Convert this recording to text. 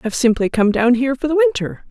have simply come down here for the winter.